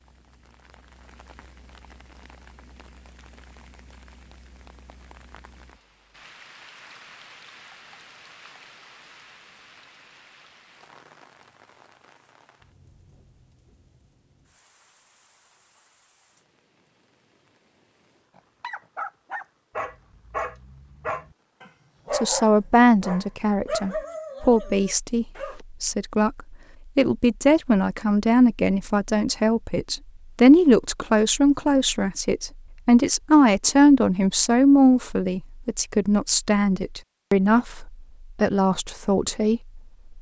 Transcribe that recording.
So abandoned a character. Poor beastie, said Gluck. It'll be dead when I come down again if I don't help it. Then he looked closer and closer at it, and its eye turned on him so mournfully that he could not stand it. Enough, at last thought he.